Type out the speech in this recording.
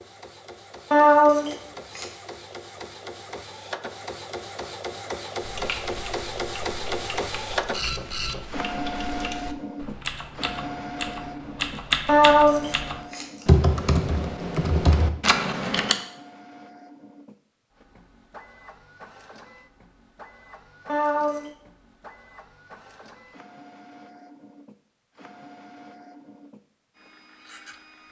Out. Out. Out.